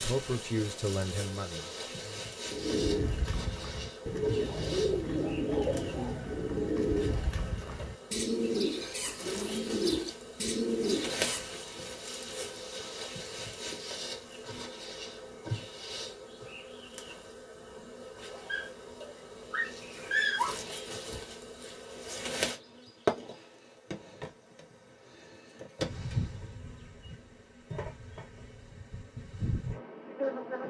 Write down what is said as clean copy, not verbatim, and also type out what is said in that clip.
Pope refused to lend him money.